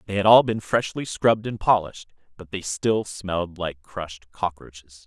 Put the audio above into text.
They had all been freshly scrubbed and polished, but they still smelled like crushed cockroaches.